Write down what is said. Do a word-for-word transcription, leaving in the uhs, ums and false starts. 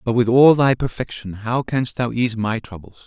But with all thy perfection, how canst thou ease my troubles?